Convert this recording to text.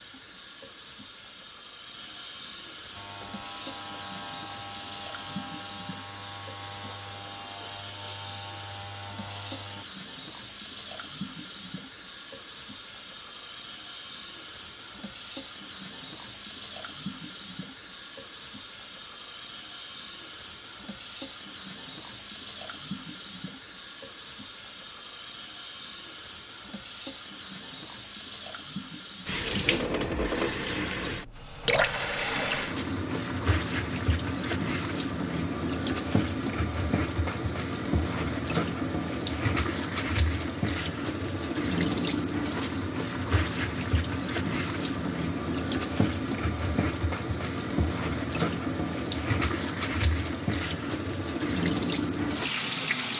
(no speech)